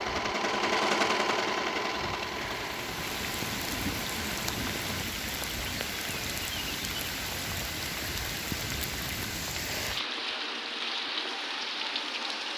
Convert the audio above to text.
(no speech)